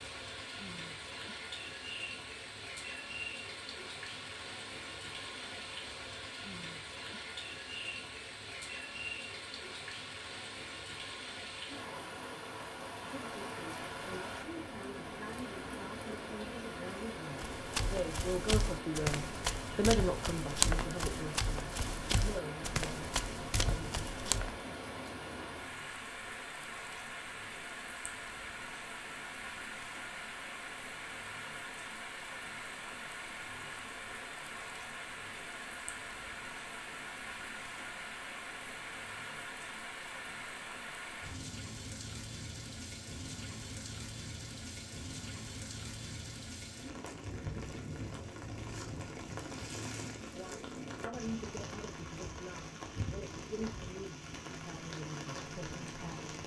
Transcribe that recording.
We'll go for the they might not come back and have it